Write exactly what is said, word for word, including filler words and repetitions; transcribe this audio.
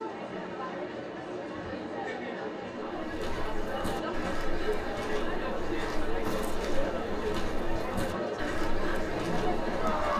(no speech)